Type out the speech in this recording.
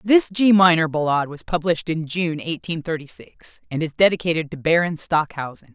This G minor ballade was published in June 1836 and is dedicated to Baron Stockhausen.